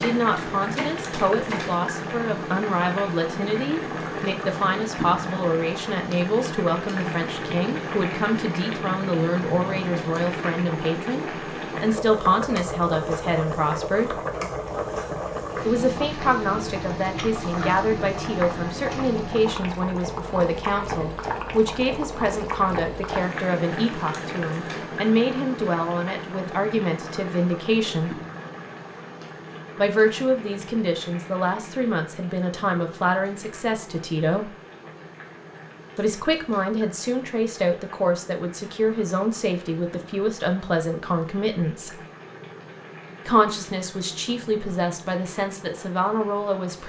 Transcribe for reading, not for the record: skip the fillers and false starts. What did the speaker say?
Did not Pontanus, poet and philosopher of unrivaled Latinity, make the finest possible oration at Naples to welcome the French king, who had come to dethrone the learned orator's royal friend and patron? And still Pontanus held up his head and prospered. It was a faint prognostic of that hissing gathered by Tito from certain indications when he was before the council, which gave his present conduct the character of an epoch to him, and made him dwell on it with argumentative vindication. By virtue of these conditions, the last 3 months had been a time of flattering success to Tito. But his quick mind had soon traced out the course that would secure his own safety with the fewest unpleasant concomitants. Consciousness was chiefly possessed by the sense that Savonarola was